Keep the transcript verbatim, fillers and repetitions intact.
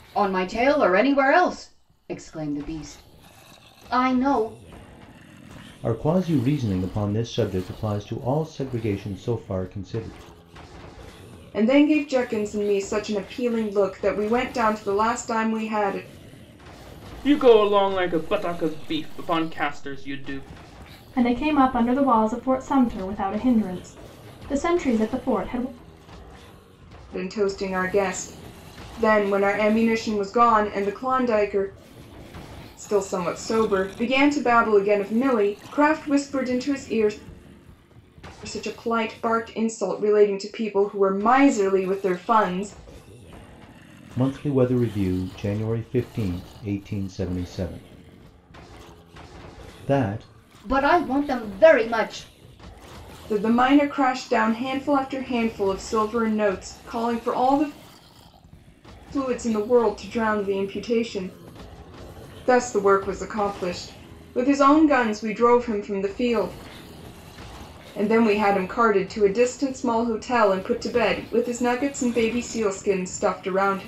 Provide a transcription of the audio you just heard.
On my tail or anywhere else, exclaimed the beast. I know. Our quasi-reasoning upon this subject applies to all segregation so far considered. And then gave Judkins and me such an appealing look that we went down to the last dime we had it. You go along like a buttock of beef upon casters, you do. And they came up under the walls of Fort Sumter without a hindrance. The sentries at the fort had been toasting our guest. Then, when our ammunition was gone and the Klondiker, still somewhat sober, began to babble again of Millie, Kraft whispered into his ears such a polite barked insult relating to people who were miserly with their funds. Monthly Weather Review, January fifteenth, eighteen seventy-seven. That... But I want them very much. The, the miner crashed down handful after handful of silver and notes, calling for all the fluids in the world to drown the imputation. Thus the work was accomplished. With his own guns we drove him from the field. And then we had him carted to a distant small hotel and put to bed, with his nuggets and baby sealskins stuffed around him.